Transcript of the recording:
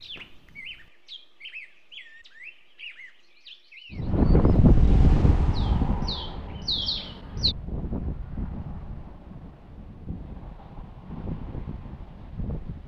(no speech)